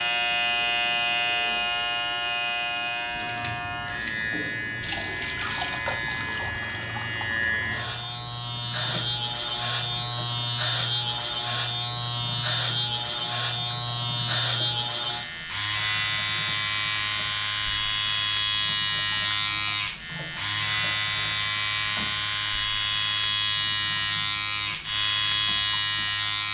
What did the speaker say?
(no speech)